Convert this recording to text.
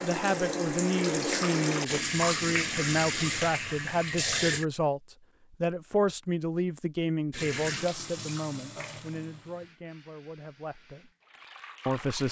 The habit or the need of seeing me, which Marguerite had now contracted, had this good result, that it forced me to leave the gaming table just at the moment when an adroit gambler would have left it.